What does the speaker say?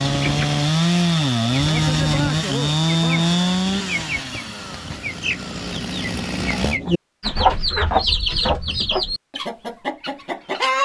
(no speech)